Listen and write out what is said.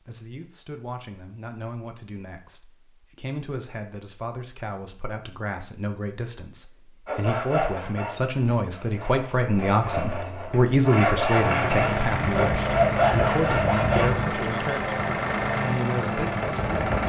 As the youth stood watching them, not knowing what to do next, it came into his head that his father's cow was put out to grass at no great distance, and he forthwith made such a noise that he quite frightened the oxen, who were easily persuaded to take the path he wished, and accordingly,